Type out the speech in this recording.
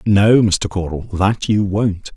No, Mr. Coral, that you won't.